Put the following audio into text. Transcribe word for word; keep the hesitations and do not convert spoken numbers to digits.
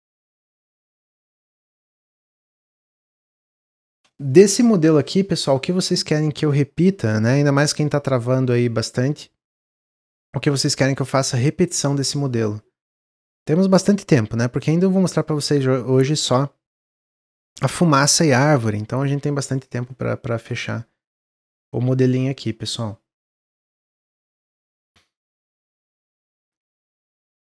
Desse modelo aqui, pessoal, o que vocês querem que eu repita, né? Ainda mais quem está travando aí bastante. O que vocês querem que eu faça repetição desse modelo? Temos bastante tempo, né? Porque ainda eu vou mostrar para vocês hoje só a fumaça e a árvore. Então a gente tem bastante tempo para fechar o modelinho aqui, pessoal.